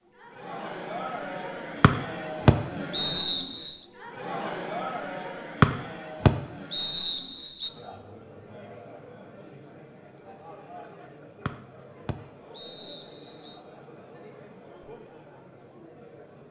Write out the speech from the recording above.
(no speech)